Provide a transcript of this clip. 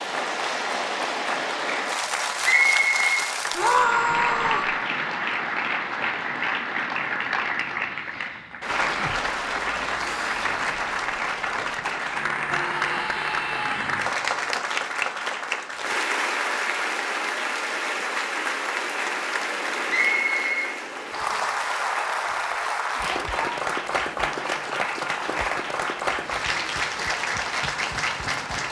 (no speech)